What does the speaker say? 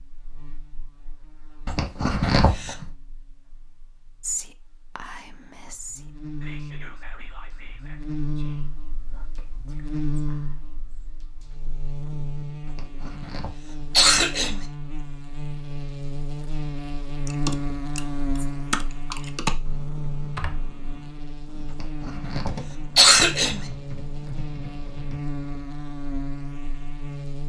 See, I miss you. Make you very lively then. Look into its eyes.